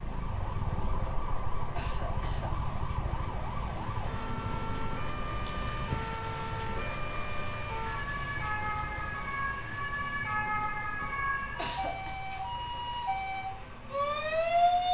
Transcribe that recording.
(no speech)